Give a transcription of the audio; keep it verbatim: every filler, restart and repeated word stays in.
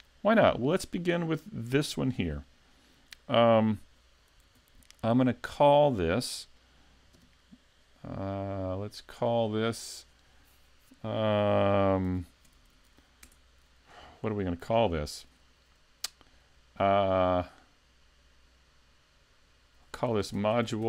Why not? Well, let's begin with this one here. Um, I'm going to call this, uh, let's call this, um, what are we going to call this? Uh, call this module